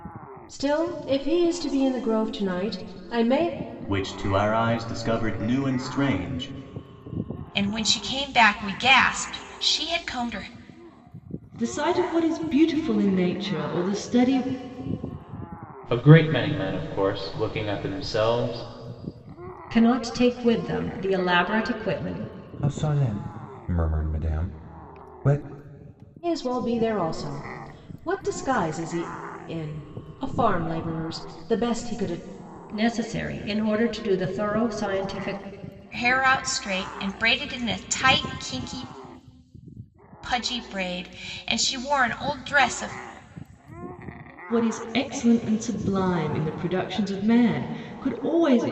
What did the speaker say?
Still, if he is to be in the grove tonight, I may... Which to our eyes discovered new and strange. And when she came back we gasped. She had combed her... The sight of what is beautiful in nature, or the study of... A great many men, of course, looking at themselves, cannot take with them the elaborate equipment. How silent, murmured Madame. What? May as well be there also. What disguise is he in? A farm laborer's, the best he could... Necessary in order to do the thorough scientific... Hair out straight and braided in a tight, kinky, pudgy braid, and she wore an old dress of... What is excellent and sublime in the productions of man could always